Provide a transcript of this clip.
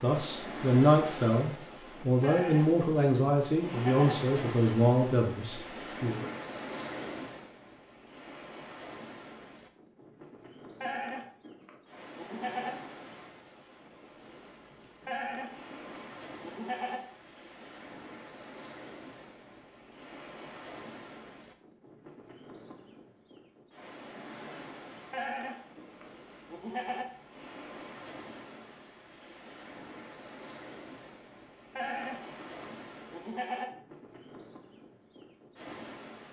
Thus, when night fell, although in mortal anxiety at the onset of those wild devils,